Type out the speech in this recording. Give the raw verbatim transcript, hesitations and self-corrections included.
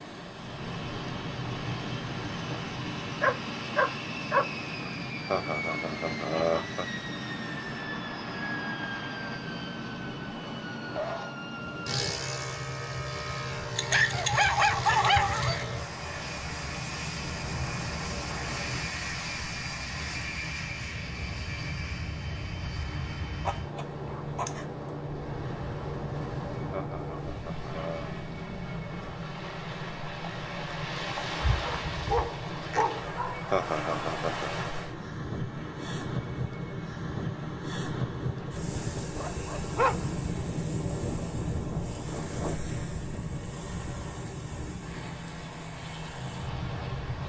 (no speech)